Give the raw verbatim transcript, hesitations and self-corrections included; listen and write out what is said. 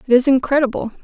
It is incredible.